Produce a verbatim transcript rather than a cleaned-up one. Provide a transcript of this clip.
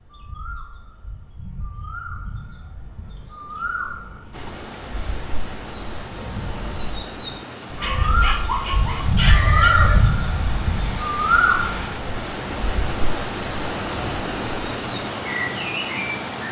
(no speech)